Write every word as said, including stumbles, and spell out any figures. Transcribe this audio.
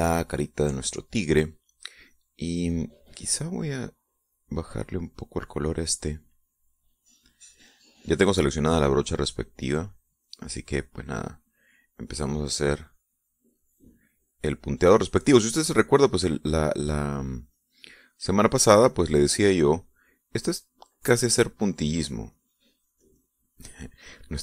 la carita de nuestro tigre. Y quizá voy a bajarle un poco el color a este. Ya tengo seleccionada la brocha respectiva, así que pues nada, empezamos a hacer el punteado respectivo. Si usted se recuerda, pues el, la, la semana pasada pues le decía yo, esto es casi hacer puntillismo.